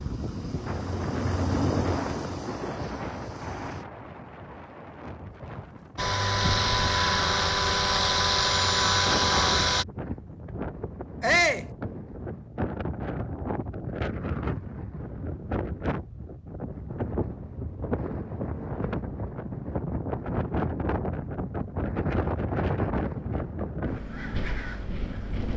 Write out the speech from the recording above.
Hey!